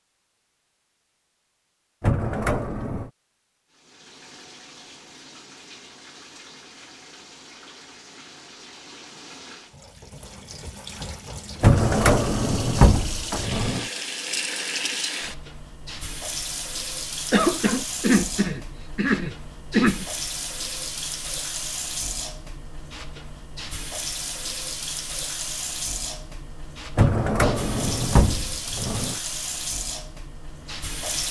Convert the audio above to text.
(no speech)